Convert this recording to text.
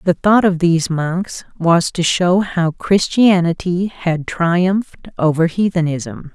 The thought of these monks was to show how Christianity had triumphed over heathenism.